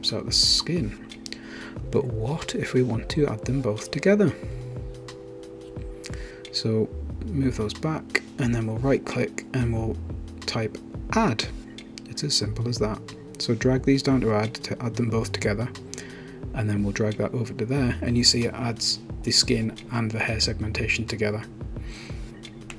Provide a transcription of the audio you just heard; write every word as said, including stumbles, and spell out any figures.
out the skin. But what if we want to add them both together? So move those back, and then we'll right click and we'll type add. It's as simple as that. So drag these down to add to add them both together, and then we'll drag that over to there, and you see it adds the skin and the hair segmentation together.